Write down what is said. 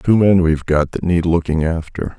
2 men we've got that need looking after.